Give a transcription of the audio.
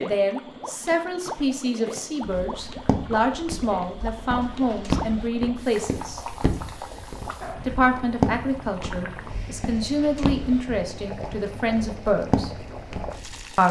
There, several species of seabirds, large and small, have found homes and breeding places. Department of Agriculture is consumedly interesting to the friends of birds.